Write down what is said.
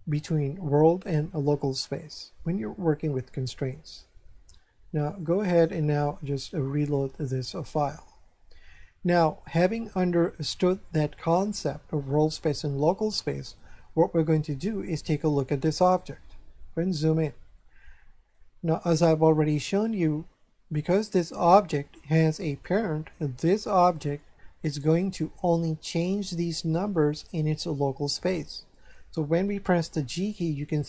between world and a local space when you're working with constraints. Now go ahead and now just reload this file. Now, having understood that concept of world space and local space, what we're going to do is take a look at this object. Go ahead and zoom in. Now, as I've already shown you, because this object has a parent, this object is going to only change these numbers in its local space. So when we press the G key, you can